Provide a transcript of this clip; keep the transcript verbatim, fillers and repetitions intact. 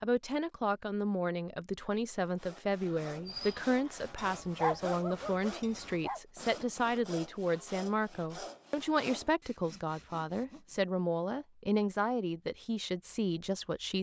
About ten o'clock on the morning of the twenty-seventh of February, the currents of passengers along the Florentine streets set decidedly towards San Marco. "Don't you want your spectacles, godfather?" said Romola, in anxiety that he should see just what she